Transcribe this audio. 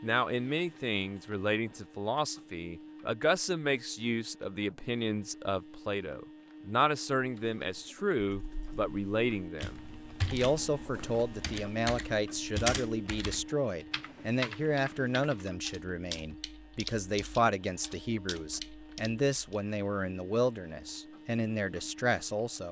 Now, in many things relating to philosophy, Augustine makes use of the opinions of Plato, not asserting them as true, but relating them. He also foretold that the Amalekites should utterly be destroyed, and that hereafter none of them should remain, because they fought against the Hebrews, and this when they were in the wilderness, and in their distress also.